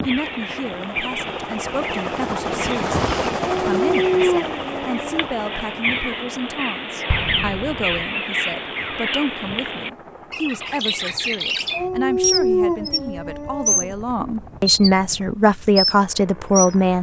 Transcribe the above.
He met me here in the castle, and spoke to me ever so seriously. 'Come in,' I said, 'and see Belle packing the papers and tongs.' 'I will go in,' he said, 'but don't come with me.' He was ever so serious, and I'm sure he had been thinking of it all the way along." The station master roughly accosted the poor old man.